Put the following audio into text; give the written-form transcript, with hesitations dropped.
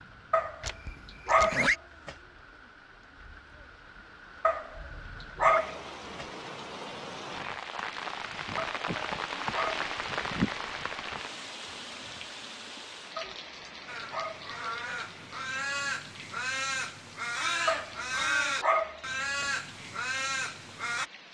(no speech)